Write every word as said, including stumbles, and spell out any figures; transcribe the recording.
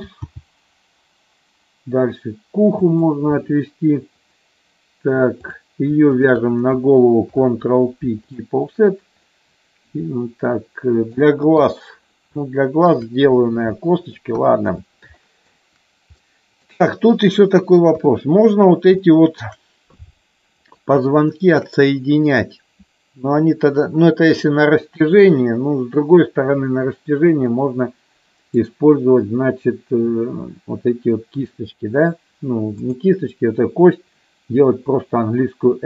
Дальше к уху можно отвести. Так, ее вяжем на голову контрол-P, тип offset. Так, для глаз. Ну, для глаз сделаю на косточке, ладно. Так, тут еще такой вопрос. Можно вот эти вот позвонки отсоединять. Но они тогда, ну это если на растяжение, ну с другой стороны на растяжение можно использовать, значит, вот эти вот кисточки, да. Ну, не кисточки, это кость, делать просто английскую